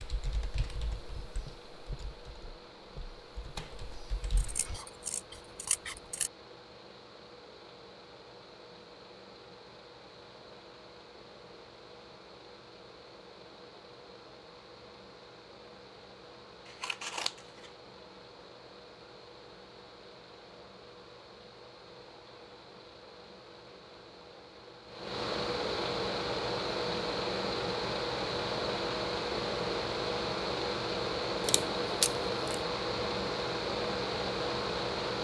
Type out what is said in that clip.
(no speech)